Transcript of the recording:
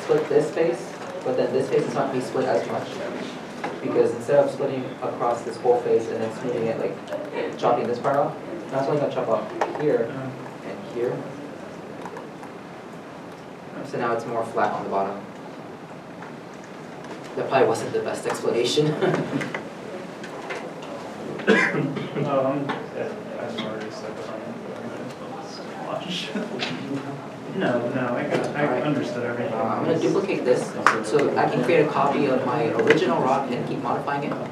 split this space, but then this face is not going to be split as much. Because instead of splitting across this whole face and then smoothing it, like chopping this part off, that's only going to chop off here and here. So now it's more flat on the bottom. That probably wasn't the best explanation. No, I understood everything. I'm going to duplicate this so I can create a copy of my original rock and keep modifying it.